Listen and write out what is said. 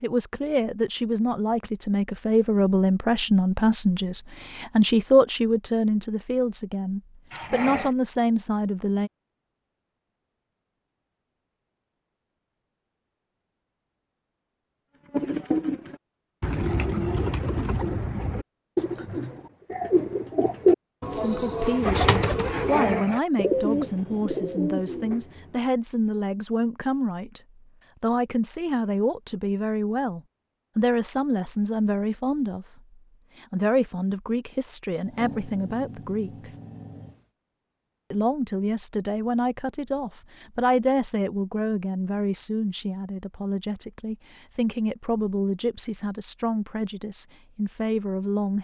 It was clear that she was not likely to make a favourable impression on passengers, and she thought she would turn into the fields again, but not on the same side of the lane. Simple peevishness. Why, when I make dogs and horses and those things, the heads and the legs won't come right, though I can see how they ought to be very well, and there are some lessons I'm very fond of. I'm very fond of Greek history and everything about the Greeks. It long till yesterday, when I cut it off, but I dare say it will grow again very soon, she added apologetically, thinking it probable the gypsies had a strong prejudice in favour of long